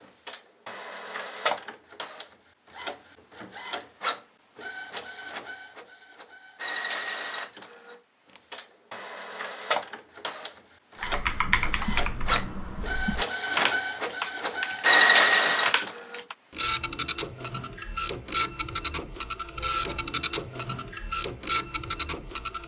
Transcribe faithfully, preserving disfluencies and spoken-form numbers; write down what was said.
(no speech)